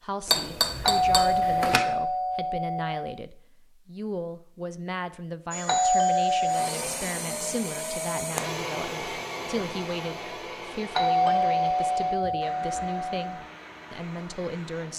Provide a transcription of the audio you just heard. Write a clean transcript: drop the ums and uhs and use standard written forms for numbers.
Halsey, who jarred the nitro, had been annihilated. Ewell was mad from the violent termination of an experiment similar to that now in development. Still he waited, fearfully wondering at the stability of this new thing and mental endurance